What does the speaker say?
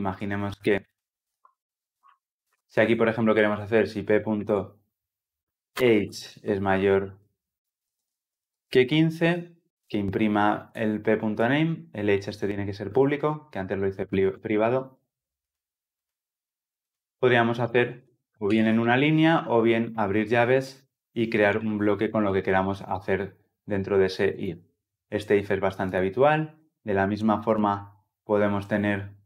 Imaginemos que si aquí, por ejemplo, queremos hacer si p.h es mayor que 15, que imprima el p.name, el h este tiene que ser público, que antes lo hice privado. Podríamos hacer o bien en una línea o bien abrir llaves y crear un bloque con lo que queramos hacer dentro de ese if. Este if es bastante habitual. De la misma forma podemos tener